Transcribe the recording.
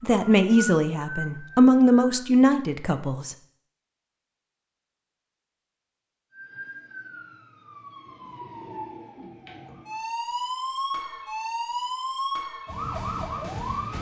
That may easily happen among the most united couples.